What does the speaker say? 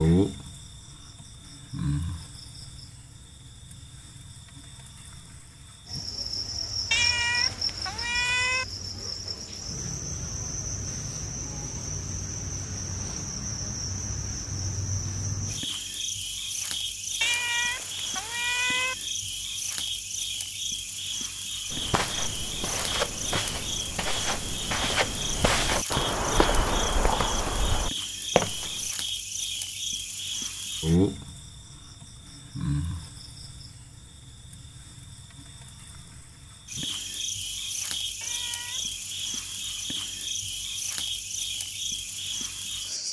(no speech)